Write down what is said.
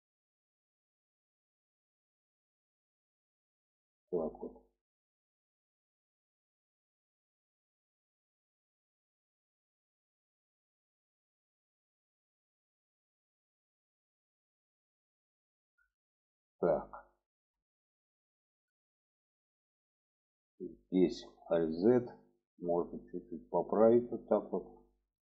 Estou de acordo. Так. Здесь AZ. Можно чуть-чуть поправить вот так вот.